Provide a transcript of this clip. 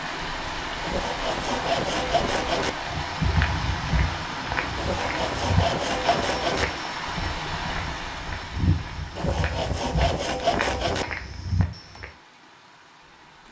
(no speech)